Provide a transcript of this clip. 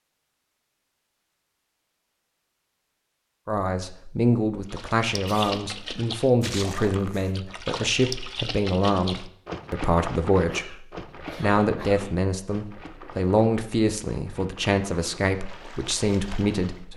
Cries mingled with the clashing of arms informed the imprisoned men that the ship had been alarmed. They departed the voyage. Now that death menaced them, they longed fiercely for the chance of escape which seemed permitted to